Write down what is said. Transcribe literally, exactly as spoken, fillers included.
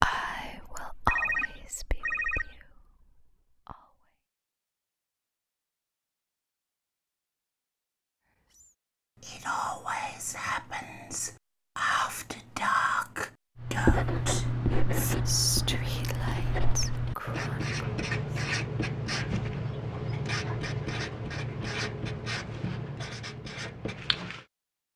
I will always be with you. Always. It always happens after dark. Don't. Streetlight Chronicles.